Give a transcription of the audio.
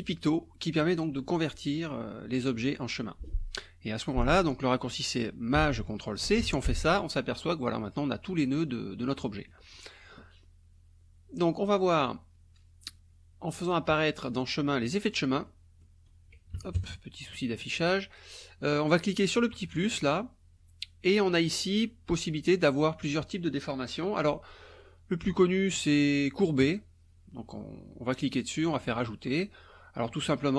Picto qui permet donc de convertir les objets en chemin. Et à ce moment-là, donc le raccourci c'est Maj CTRL-C. Si on fait ça, on s'aperçoit que voilà, maintenant on a tous les nœuds de notre objet. Donc on va voir, en faisant apparaître dans chemin les effets de chemin. Hop, petit souci d'affichage. On va cliquer sur le petit plus là, et on a ici possibilité d'avoir plusieurs types de déformations. Alors le plus connu c'est courbé, donc on va cliquer dessus, on va faire ajouter. Alors tout simplement